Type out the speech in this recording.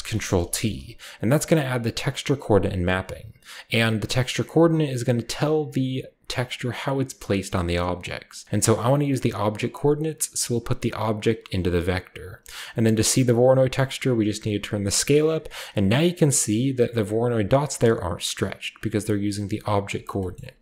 Control-T, and that's going to add the texture coordinate and mapping. And the texture coordinate is going to tell the texture how it's placed on the objects. And so I want to use the object coordinates, so we'll put the object into the vector. And then to see the Voronoi texture, we just need to turn the scale up, and now you can see that the Voronoi dots there aren't stretched because they're using the object coordinate.